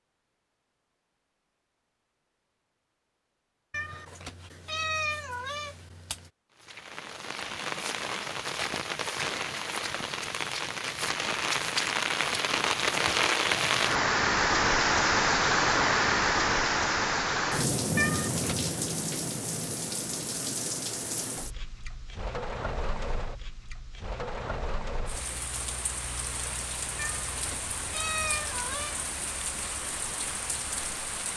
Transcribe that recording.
(no speech)